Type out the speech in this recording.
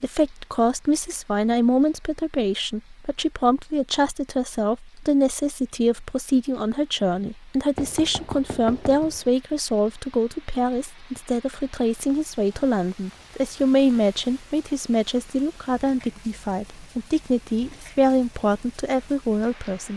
The fact caused Mrs. Viner a moment's perturbation, but she promptly adjusted herself to the necessity of proceeding on her journey, and her decision confirmed Darrow's vague resolve to go to Paris instead of retracing his way to London. As you may imagine, made His Majesty look rather undignified, and dignity is very important to every royal person.